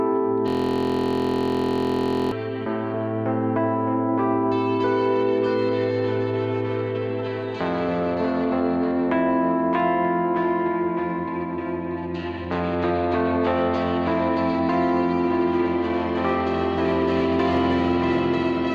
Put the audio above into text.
(no speech)